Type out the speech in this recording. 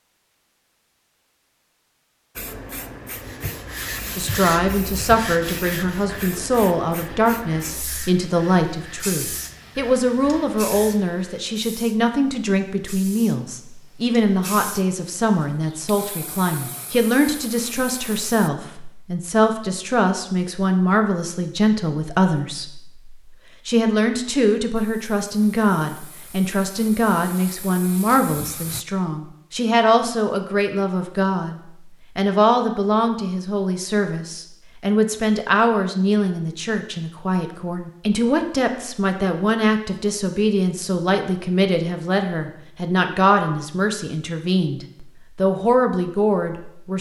To strive and to suffer to bring her husband's soul out of darkness into the light of truth. It was a rule of her old nurse that she should take nothing to drink between meals, even in the hot days of summer in that sultry climate. He had learned to distrust herself, and self-distrust makes one marvelously gentle with others. She had learned, too, to put her trust in God, and trust in God makes one marvelously strong. She had also a great love of God, and of all that belonged to his holy service, and would spend hours kneeling in the church in a quiet corner. Into what depths might that one act of disobedience so lightly committed have led her, had not God in his mercy intervened? Though horribly gored,